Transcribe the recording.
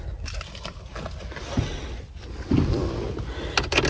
(no speech)